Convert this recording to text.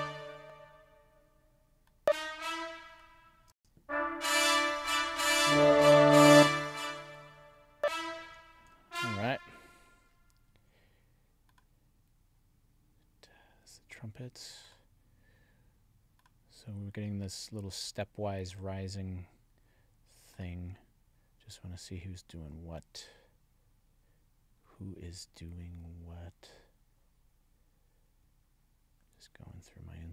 Trumpets. So we're getting this little stepwise rising thing. Just want to see who's doing what. Who is doing what? Just going through my